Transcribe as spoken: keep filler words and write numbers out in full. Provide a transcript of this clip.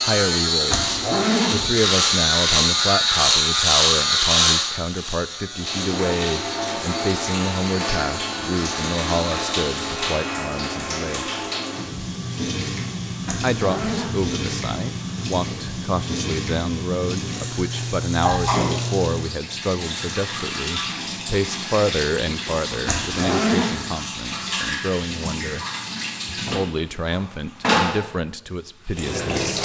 Higher we rose, the three of us now upon the flat top of the tower, upon whose counterpart fifty feet away, and facing the homeward path, Ruth and Norhala stood with white arms interlaced. I dropped over the side, walked cautiously down the road, up which but an hour or so before we had struggled so desperately, paced farther and farther, with an increasing confidence and growing wonder, boldly triumphant, indifferent to its piteousness.